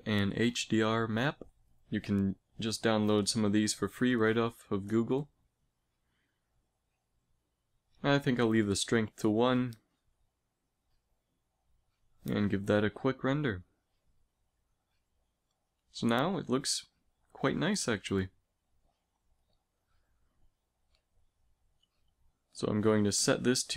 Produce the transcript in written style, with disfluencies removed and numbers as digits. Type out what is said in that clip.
an HDR map. You can just download some of these for free right off of Google. I think I'll leave the strength to 1 and give that a quick render. So now it looks quite nice actually. So I'm going to set this to